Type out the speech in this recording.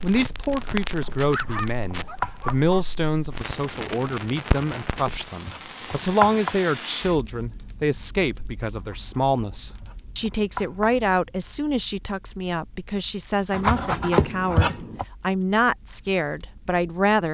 When these poor creatures grow to be men, the millstones of the social order meet them and crush them. But so long as they are children, they escape because of their smallness. She takes it right out as soon as she tucks me up because she says I mustn't be a coward. I'm not scared, but I'd rather